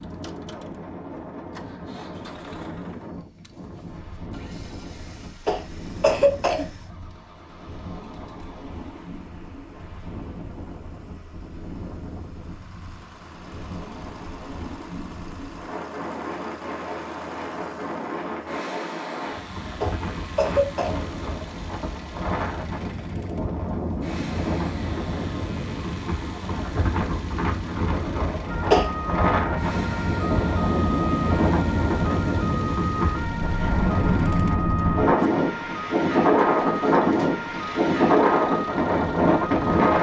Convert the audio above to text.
(no speech)